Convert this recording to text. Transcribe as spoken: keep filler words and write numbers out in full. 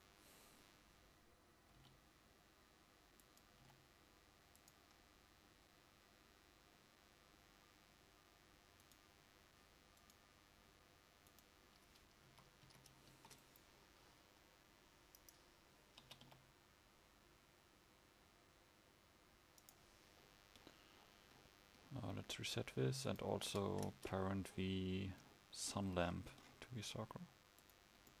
Uh, let's reset this and also parent the sun lamp to the circle.